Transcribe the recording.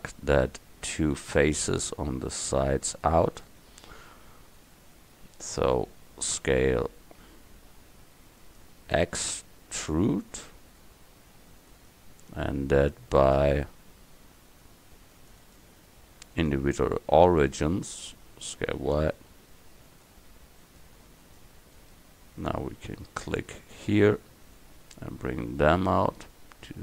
that two faces on the sides out. So scale extrude, and that by individual origins, scale Y. Now we can click here and bring them out.